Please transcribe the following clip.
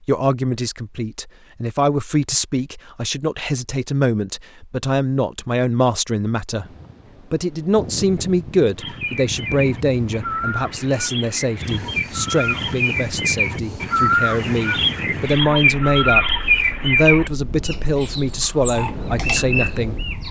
Your argument is complete, and if I were free to speak, I should not hesitate a moment, but I am not my own master in the matter. But it did not seem to me good that they should brave danger and perhaps lessen their safety, strength being the best safety, through care of me. But their minds were made up, and though it was a bitter pill for me to swallow, I could say nothing.